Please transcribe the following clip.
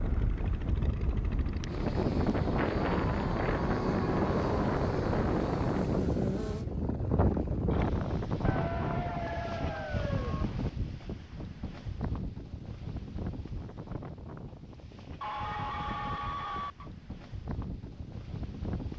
(no speech)